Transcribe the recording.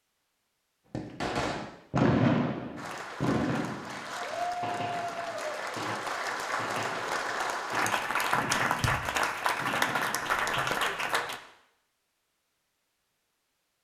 (no speech)